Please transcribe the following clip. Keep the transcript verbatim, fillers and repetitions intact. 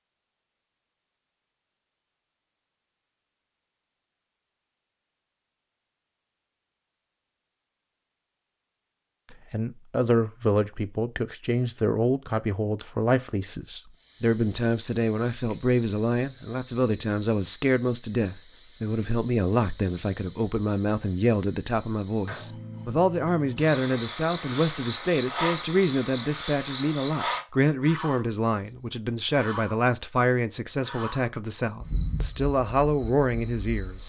and other village people to exchange their old copyholds for life leases. There have been times today when I felt brave as a lion, and lots of other times I was scared most to death. It would have helped me a lot then if I could have opened my mouth and yelled at the top of my voice. With all the armies gathering in the south and west of the state, it stands to reason that that dispatches mean a lot. Grant reformed his line, which had been shattered by the last fiery and successful attack of the south. Still a hollow roaring in his ears.